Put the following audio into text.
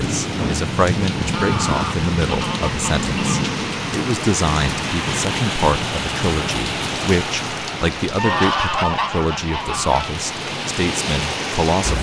is a fragment which breaks off in the middle of the sentence. It was designed to be the second part of a trilogy, which, like the other great Platonic trilogy of the sophist, statesman, philosopher,